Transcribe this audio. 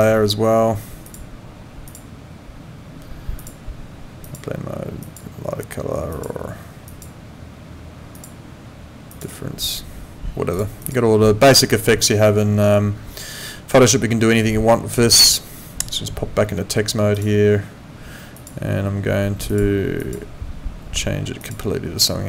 there as well. Play mode, a lot of color or difference, whatever. You got all the basic effects you have in Photoshop. You can do anything you want with this. Let's just pop back into text mode here, and I'm going to change it completely to something